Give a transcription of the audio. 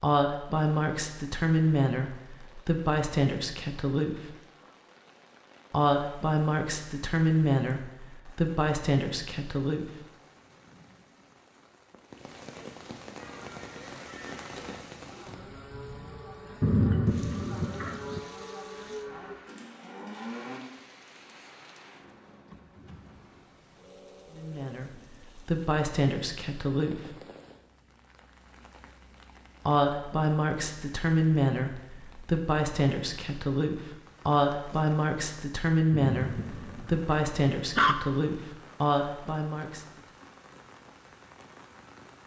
Awed by Mark's determined manner, the bystanders kept aloof. Awed by Mark's determined manner, the bystanders kept aloof. The bystanders kept aloof. Awed by Mark's determined manner, the bystanders kept aloof. Awed by Mark's determined manner, the bystanders kept aloof. Awed by Mark's